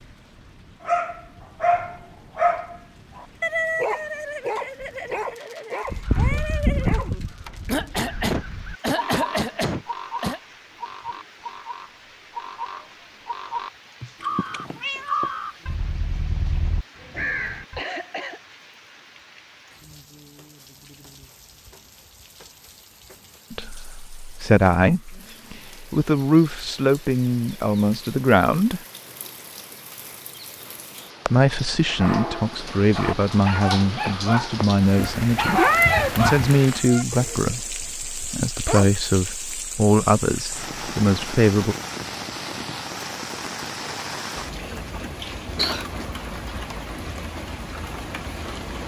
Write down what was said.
said I, with the roof sloping almost to the ground. My physician talks bravely about my having exhausted my nervous energy and sends me to Blackborough as the place of all others, the most favourable.